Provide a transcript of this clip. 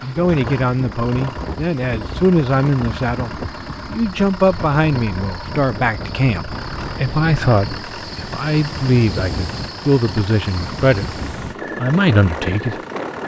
I'm going to get on the pony. Then, as soon as I'm in the saddle, you jump up behind me and we'll start back to camp." If I believed I could fill the position with credit, I might undertake it.